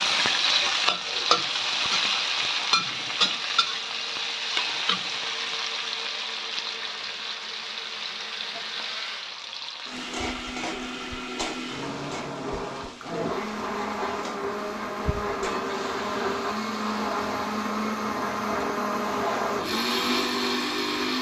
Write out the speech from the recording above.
(no speech)